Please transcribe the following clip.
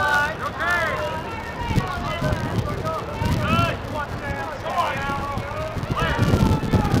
(no speech)